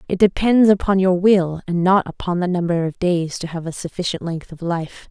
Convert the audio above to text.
It depends upon your will and not upon the number of days to have a sufficient length of life.